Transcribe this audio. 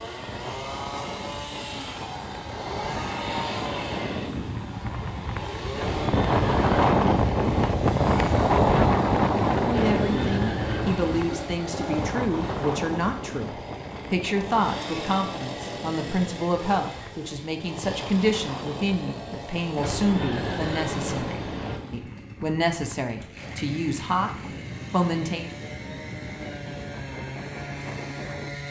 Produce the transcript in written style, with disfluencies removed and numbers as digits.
Things to be true which are not true. Fix your thoughts with confidence on the principle of health, which is making such conditions within you that pain will soon be unnecessary. When necessary, to use hot fomentation.